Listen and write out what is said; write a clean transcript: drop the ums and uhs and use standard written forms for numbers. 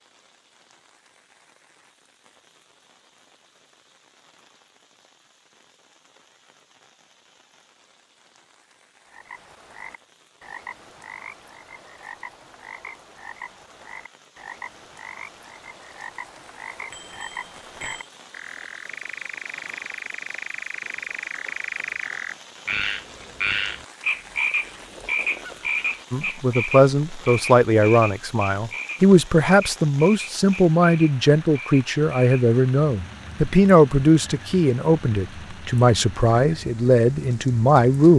With a pleasant, though slightly ironic smile. He was perhaps the most simple-minded, gentle creature I have ever known. Peppino produced a key and opened it. To my surprise, it led into my room.